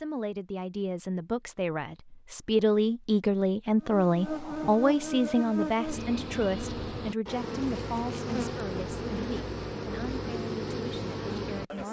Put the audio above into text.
assimilated the ideas in the books they read, speedily, eagerly, and thoroughly, always seizing on the best and truest, and rejecting the false and spurious and weak, an unfailing intuition that they neither ignored